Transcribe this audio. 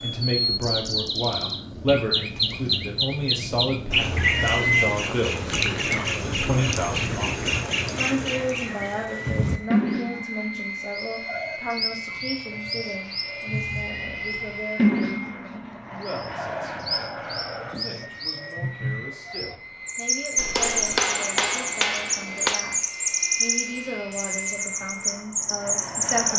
and to make the bribe worthwhile, Leverett had concluded that only a solid pack of $1,000 bills would account for the $20,000 offer. Commentators and biographers have not failed to mention several prognostications given in this manner, which were verified. Well, said Sir, which was more careless still. Maybe it was careless because this battle comes at last. Maybe these are the waters of the fountains of